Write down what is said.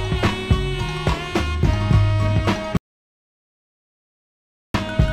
(no speech)